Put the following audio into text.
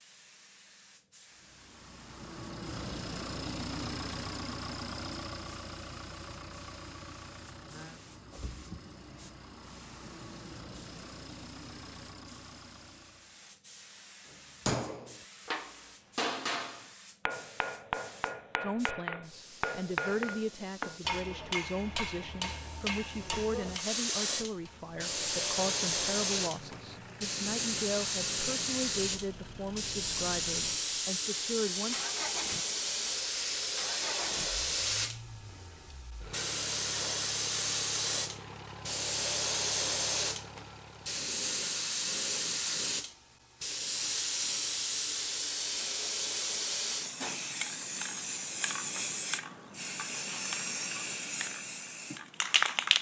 Ah, his own plans, and diverted the attack of the British to his own position, from which he poured in a heavy artillery fire that caused him terrible losses. Miss Nightingale had personally visited the former subscribers and secured one